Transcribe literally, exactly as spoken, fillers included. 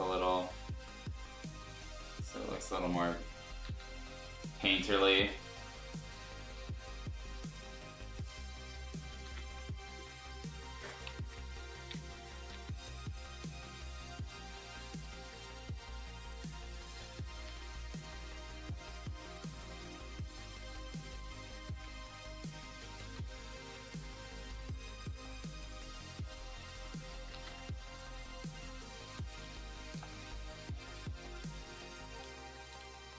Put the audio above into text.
a little, so it looks a little more painterly.